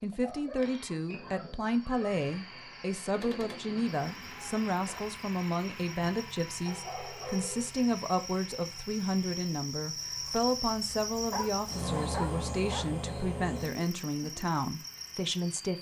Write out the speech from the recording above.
In 1532, at Plainpalais, a suburb of Geneva, some rascals from among a band of gypsies, consisting of upwards of 300 in number, fell upon several of the officers who were stationed to prevent their entering the town. Fisherman Stiff